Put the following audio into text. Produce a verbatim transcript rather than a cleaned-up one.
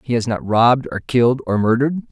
He has not robbed or killed or murdered.